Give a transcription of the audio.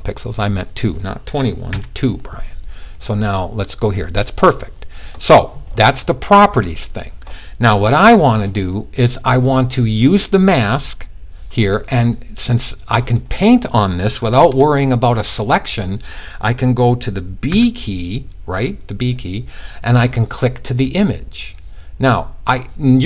pixels. I meant 2, not 21, 2, Brian. So now let's go here. That's perfect. So that's the properties thing. Now what I want to do is I want to use the mask here, and since I can paint on this without worrying about a selection, I can go to the B key, right, the B key, and I can click to the image. Now,